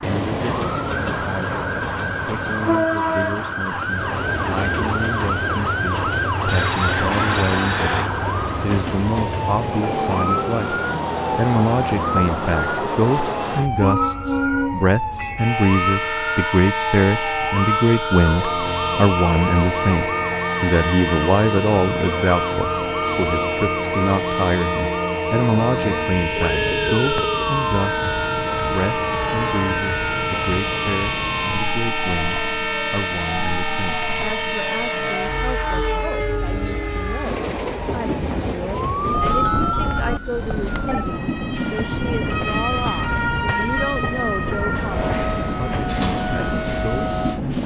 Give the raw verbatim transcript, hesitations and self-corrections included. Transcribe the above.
and visit artwork, takeaways with bigger sculptures, likely resting sleep, catching quality writing today. It is the most obvious sign of life. Etymologically, in fact, ghosts and gusts, breaths and breezes, the great spirit and the great wind are one and the same. That he is alive at all is doubtful, for his trips do not tire him. Etymologically, in fact, ghosts and gusts, breaths and breezes, the great spirit and the great wind are one and the same. As for asking how far folks I used to know, I don't do it. And if you think I'd go to Lucindy, though she is a raw lot, you don't know Joe Conrad. Etymologically, in fact, ghosts and